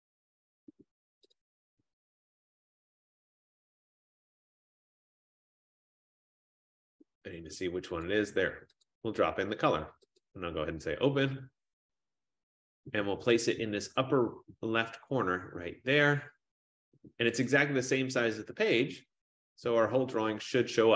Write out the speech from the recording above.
I need to see which one it is. There, we'll drop in the color. And I'll go ahead and say open. And we'll place it in this upper left corner right there. And it's exactly the same size as the page. So our whole drawing should show up.